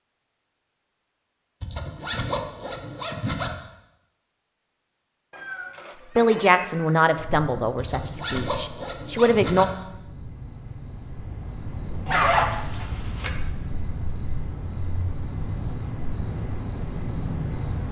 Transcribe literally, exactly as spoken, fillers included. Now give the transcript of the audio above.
Billy Jackson would not have stumbled over such a speech. She would have ignored